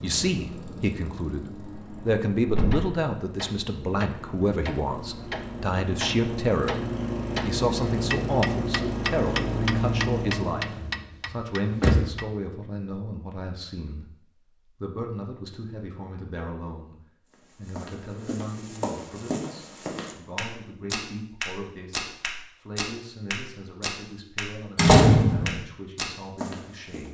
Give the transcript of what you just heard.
You see, he concluded, there can be but little doubt that this Mr. Blank, whoever he was, died of sheer terror. He saw something so awful, so terrible, that it cut short his life. Such, Raymond, is the story of what I know and what I have seen. The burden of it was too heavy for me to bear alone. And yet I tell it in Providence, gone into great deep or abyss, Flavius Sanitus has erected this pillar on a cliff marriage which he saw beneath the shade.